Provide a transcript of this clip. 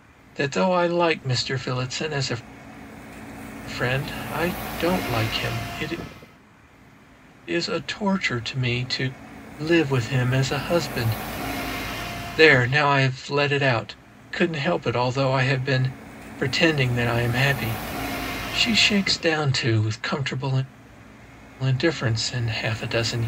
that though I like Mr. Phillotson as a friend, I don't like him. It is a torture to me to live with him as a husband. There, now I have let it out. Couldn't help it, although I have been pretending that I am happy. She shakes down, too, with comfortable indifference, and half a dozen